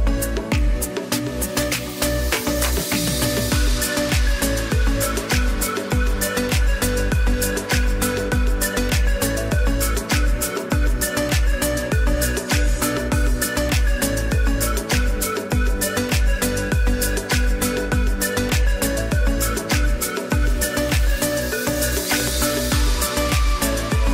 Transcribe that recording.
(no speech)